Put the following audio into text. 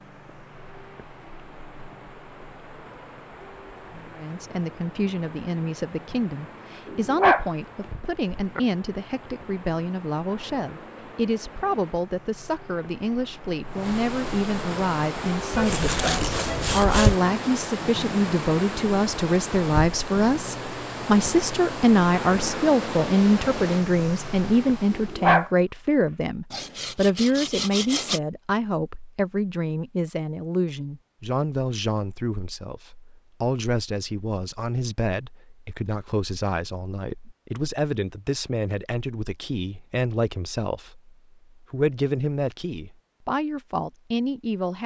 and the confusion of the enemies of the kingdom, is on the point of putting an end to the hectic rebellion of La Rochelle. It is probable that the succor of the English fleet will never even arrive in sight of the place. Are our lackeys sufficiently devoted to us to risk their lives for us? My sister and I are skillful in interpreting dreams, and even entertain great fear of them. But of yours it may be said, I hope, every dream is an illusion. Jean Valjean threw himself, all dressed as he was, on his bed, and could not close his eyes all night. It was evident that this man had entered with a key, and like himself. Who had given him that key? By your fault any evil